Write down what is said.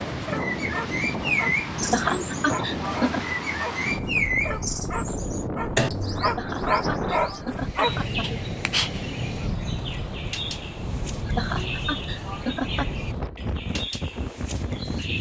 (no speech)